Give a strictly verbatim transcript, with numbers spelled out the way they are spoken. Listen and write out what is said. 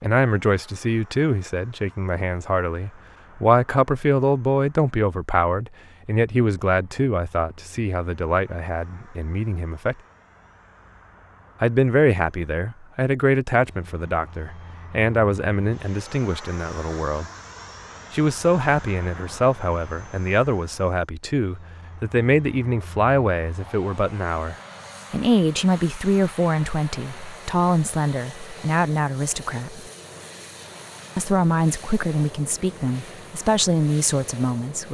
"And I am rejoiced to see you too," he said, shaking my hands heartily. "Why, Copperfield, old boy, don't be overpowered." And yet he was glad too, I thought, to see how the delight I had in meeting him affected. I had been very happy there. I had a great attachment for the doctor, and I was eminent and distinguished in that little world. She was so happy in it herself, however, and the other was so happy too, that they made the evening fly away as if it were but an hour. In age, he might be three or four and twenty, tall and slender, an out-and-out aristocrat. Pass through our minds quicker than we can speak them, especially in these sorts of moments,